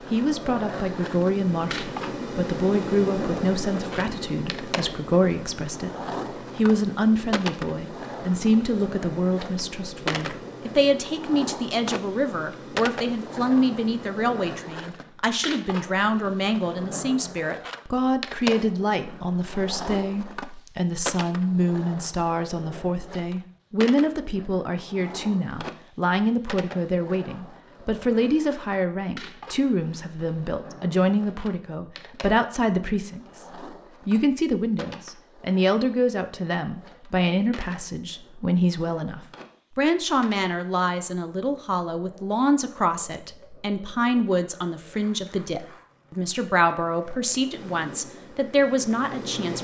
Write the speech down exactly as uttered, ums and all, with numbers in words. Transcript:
He was brought up by Grigori and Marta, but the boy grew up with no sense of gratitude, as Grigori expressed it. He was an unfriendly boy, and seemed to look at the world mistrustfully. If they had taken me to the edge of a river, or if they had flung me beneath a railway train, I should have been drowned or mangled in the same spirit. God created light on the first day, and the sun, moon, and stars on the fourth day. Women of the people are here too now, lying in the portico there waiting. But for ladies of higher rank, two rooms have been built, adjoining the portico, but outside the precincts. You can see the windows, and the elder goes out to them by an inner passage when he's well enough. Branshaw Manor lies in a little hollow with lawns across it, and pine woods on the fringe of the dip. Mister Browborough perceived at once that there was not a chance